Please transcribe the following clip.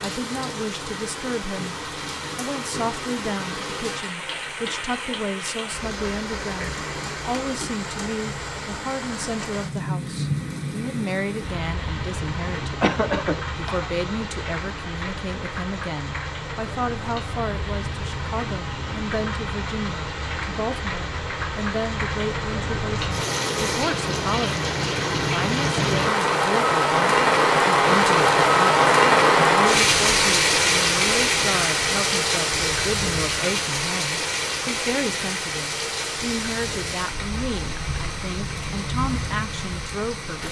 I did not wish to disturb him. I went softly down to the kitchen, which, tucked away so snugly underground, always seemed to me the heart and center of the house. He had married again and disinherited me. He forbade me to ever communicate with him again. I thought of how far it was to Chicago, and then to Virginia, to Baltimore, and then the great winter ocean. His works had followed me. Finally, Seattle was good and into it. Only before he, in the nearest guard, helped himself to a good meal of oats and ham. He's very sensitive. He inherited that from me, I think, and Tom's action drove her